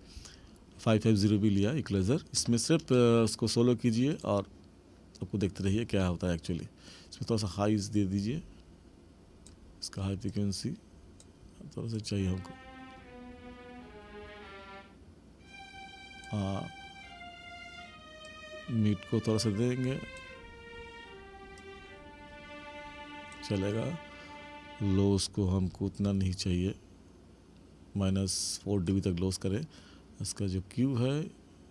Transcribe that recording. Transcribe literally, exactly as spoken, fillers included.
Five five zero भी लिया equaliser. इसमें सिर्फ उसको सोलो कीजिए और आपको देखते रहिए क्या होता है एक्चुअली। इसमें थोड़ा सा हाई दे दीजिए, इसका हाई फ्रिक्वेंसी थोड़ा सा चाहिए हमको। हाँ, मीट को थोड़ा सा देंगे, चलेगा। लॉस को हमको उतना नहीं चाहिए, माइनस फोर डी बी तक लॉस करें। इसका जो क्यू है